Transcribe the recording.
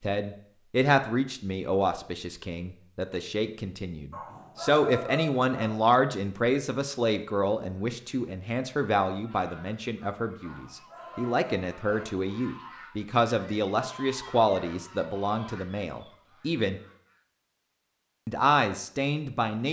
Ted, it hath reached me, O auspicious king, that the sheikh continued, so if anyone enlarge in praise of a slave girl and wish to enhance her value by the mention of her beauties, he likeneth her to a youth, because of the illustrious qualities that belong to the male, even and eyes stained by nature